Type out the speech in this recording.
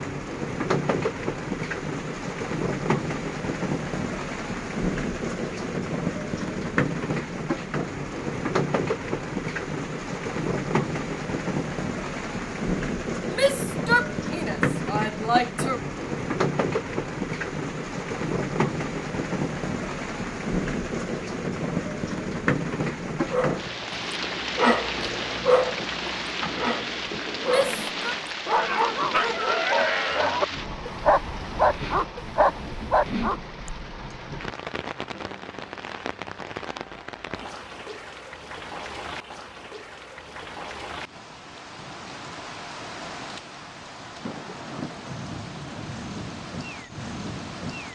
(no speech)